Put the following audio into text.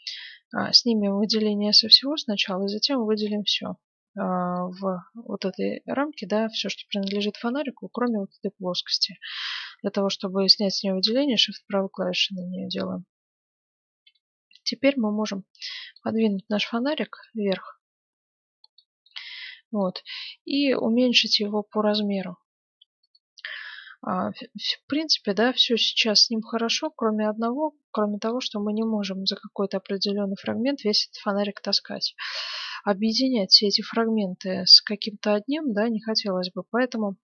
Снимем выделение со всего сначала, и затем выделим все. В вот этой рамке, да, все, что принадлежит фонарику, кроме вот этой плоскости. Для того, чтобы снять с нее выделение, Shift правой клавишей на нее делаем. Теперь мы можем подвинуть наш фонарик вверх. Вот. И уменьшить его по размеру. В принципе, да, все сейчас с ним хорошо, кроме одного, кроме того, что мы не можем за какой-то определенный фрагмент весь этот фонарик таскать. Объединять все эти фрагменты с каким-то одним, да, не хотелось бы, поэтому